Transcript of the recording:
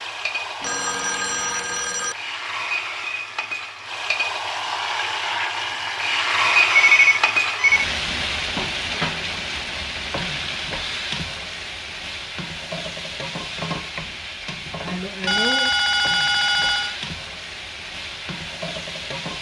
Halo.